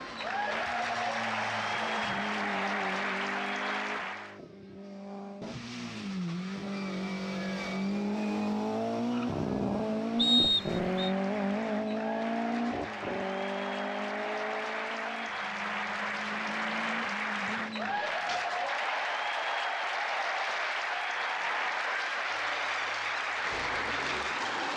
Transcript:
(no speech)